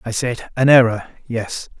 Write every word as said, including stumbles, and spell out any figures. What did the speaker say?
I said, an error, yes.